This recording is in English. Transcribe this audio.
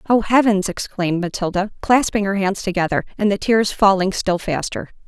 "Oh, heavens!" exclaimed Matilda, clasping her hands together, and the tears falling still faster.